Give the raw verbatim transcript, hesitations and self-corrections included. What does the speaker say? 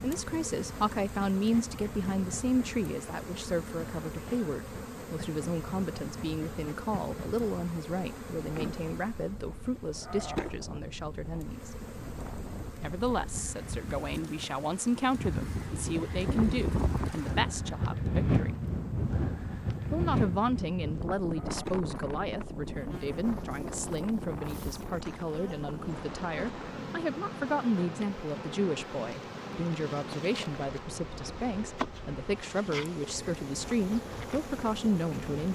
In this crisis, Hawkeye found means to get behind the same tree as that which served for a cover to Hayward, most of his own combatants being within call, a little on his right, where they maintained rapid, though fruitless, discharges on their sheltered enemies. "Nevertheless," said Sir Gawain, "we shall once encounter them, and see what they can do, and the best shall have the victory." "Though not a vaunting and bloodily disposed Goliath," returned David, drawing a sling from beneath his party-colored and uncouth attire, "I have not forgotten the example of the Jewish boy. Danger of observation by the precipitous banks, and the thick shrubbery which skirted the stream, no precaution known to an